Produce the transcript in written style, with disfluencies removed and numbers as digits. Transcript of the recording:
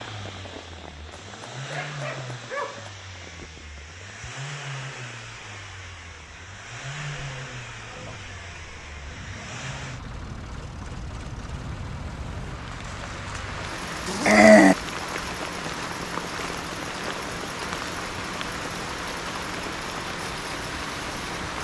(no speech)